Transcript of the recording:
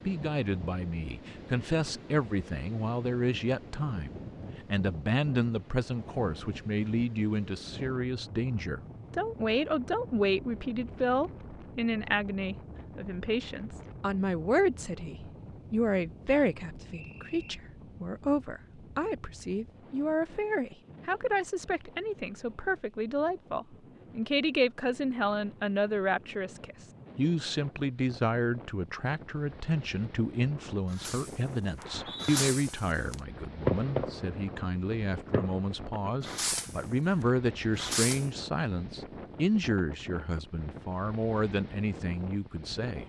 Be guided by me, confess everything while there is yet time, and abandon the present course which may lead you into serious danger. Don't wait, oh don't wait, repeated Phil, in an agony of impatience. On my word, said he, you are a very captivating creature. Moreover, I perceive you are a fairy. How could I suspect anything so perfectly delightful? And Katy gave Cousin Helen another rapturous kiss. You simply desired to attract her attention to influence her evidence. You may retire, my good woman, said he kindly after a moment's pause, but remember that your strange silence injures your husband far more than anything you could say.